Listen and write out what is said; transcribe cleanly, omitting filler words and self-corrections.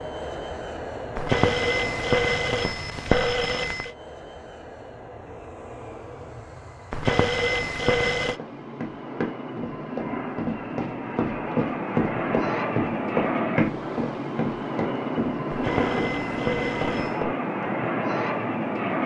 (no speech)